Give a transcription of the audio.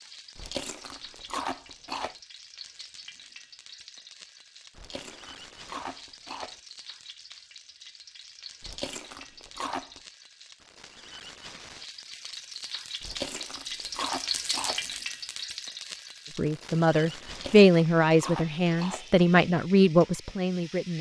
breathed the mother, veiling her eyes with her hands, that he might not read what was plainly written